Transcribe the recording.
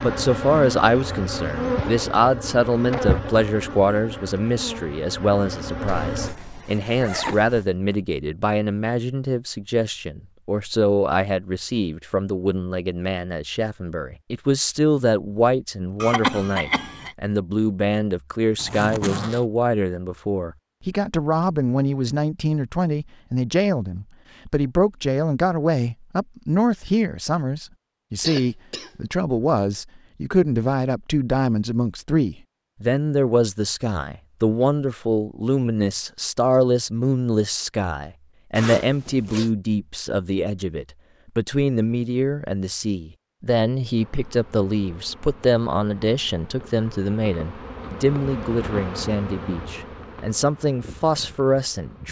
But so far as I was concerned, this odd settlement of pleasure squatters was a mystery as well as a surprise, enhanced rather than mitigated by an imaginative suggestion, or so I had received from the wooden-legged man at Shaphambury. It was still that white and wonderful night, and the blue band of clear sky was no wider than before. He got to robbing when he was 19 or 20, and they jailed him. But he broke jail and got away, up north here, Summers. You see, the trouble was, you couldn't divide up 2 diamonds amongst 3. Then there was the sky, the wonderful, luminous, starless, moonless sky, and the empty blue deeps of the edge of it, between the meteor and the sea. Then he picked up the leaves, put them on a dish, and took them to the maiden, dimly glittering sandy beach, and something phosphorescent